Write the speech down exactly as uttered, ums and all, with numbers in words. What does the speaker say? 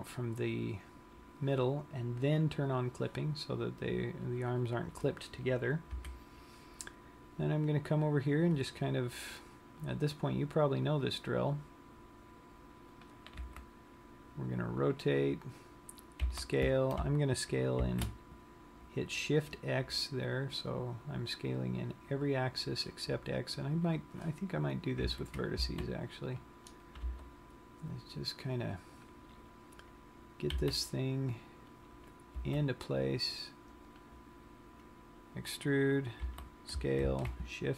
from the middle and then turn on clipping so that they the arms aren't clipped together. Then I'm going to come over here and just kind of, at this point you probably know this drill. We're going to rotate, scale. I'm going to scale in, hit Shift X there, so I'm scaling in every axis except X, and I might, I think I might do this with vertices actually. Let's just kind of get this thing into place, extrude, scale, Shift